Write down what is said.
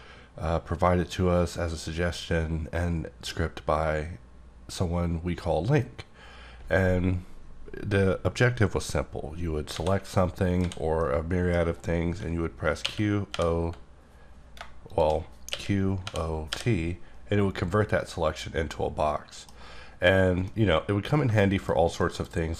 provided to us as a suggestion and script by someone we call Link. And the objective was simple. You would select something or a myriad of things, and you would press QOT, and it would convert that selection into a box. And you know, it would come in handy for all sorts of things,